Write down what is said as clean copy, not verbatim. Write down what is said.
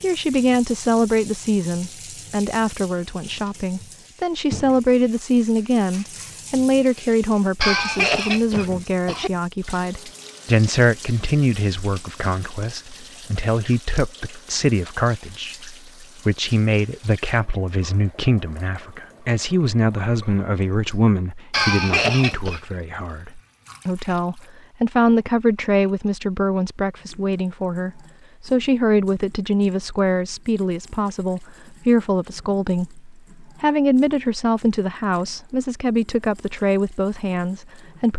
Here she began to celebrate the season, and afterwards went shopping. Then she celebrated the season again, and later carried home her purchases to the miserable garret she occupied. Genseric continued his work of conquest until he took the city of Carthage, which he made the capital of his new kingdom in Africa. As he was now the husband of a rich woman, he did not need to work very hard. Hotel, and found the covered tray with Mr. Berwin's breakfast waiting for her, so she hurried with it to Geneva Square as speedily as possible, fearful of a scolding. Having admitted herself into the house, Mrs. Kebby took up the tray with both hands, and